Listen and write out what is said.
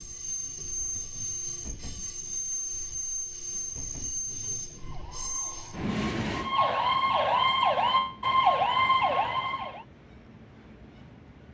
(no speech)